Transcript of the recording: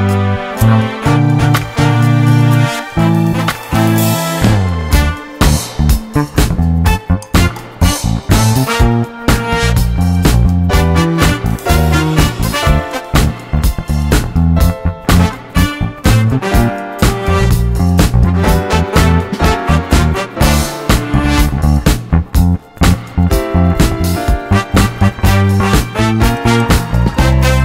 (no speech)